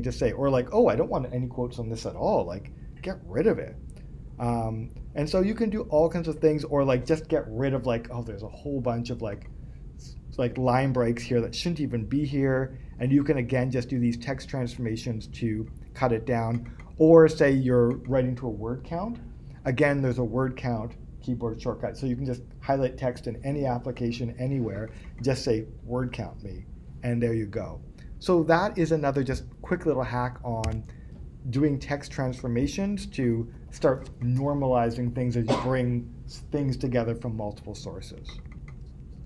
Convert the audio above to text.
just say, or like, oh, I don't want any quotes on this at all. Like, get rid of it. And so you can do all kinds of things, or like just get rid of like, oh, there's a whole bunch of like line breaks here that shouldn't even be here. And you can again just do these text transformations to cut it down. Or say you're writing to a word count. Again, there's a word count keyboard shortcut. So you can just highlight text in any application anywhere, just say word count me, and there you go. So that is another just quick little hack on doing text transformations to start normalizing things as you bring things together from multiple sources.